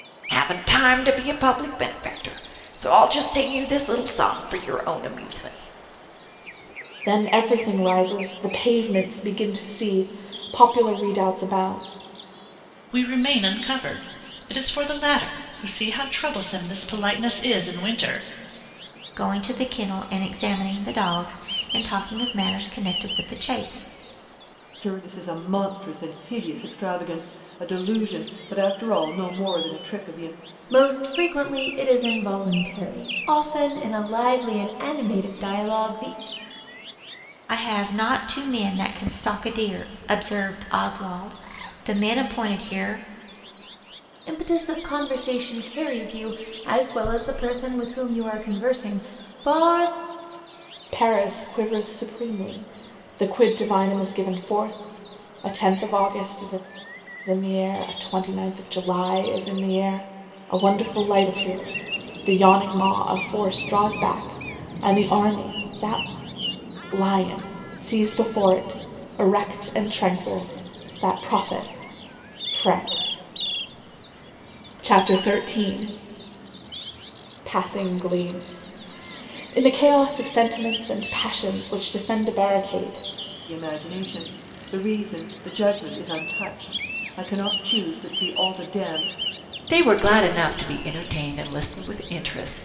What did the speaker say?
haven't time to be a public benefactor, so I'll just sing you this little song for your own amusement." Then everything rises, the pavements begin to see, popular redoubts about. We remain uncovered. It is for the latter, who see how troublesome this politeness is in winter. Going to the kennel and examining the dogs, and talking of matters connected with the chase. "Sir, this is a monstrous and hideous extravagance, a delusion, but after all no more than a trick of the..." "Most frequently it is involuntary, often in a lively and animated dialogue I have not 2 men that can stalk a deer," observed Oswald. "The men appointed here..." "Impetus of conversation carries you, as well as the person with whom you are conversing, far..." Paris quivers supremely. The quid divinum is given forth. A 10th of August is in the air. A 29th of July is in the air. A wonderful light appears. The yawning maw of force draws back, and the army, that lion, sees before it, erect and tranquil, that prophet, France. Chapter 13. Passing gleams. In the chaos of sentiments and passions which defend a barricade, the imagination, the reason, the judgment is untouched. I cannot choose but see all the damned. They were glad enough to be entertained and listened with interest.